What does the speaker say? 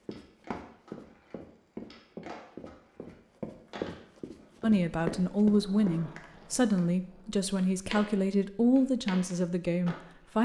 Funny about and always winning. Suddenly, just when he's calculated all the chances of the game,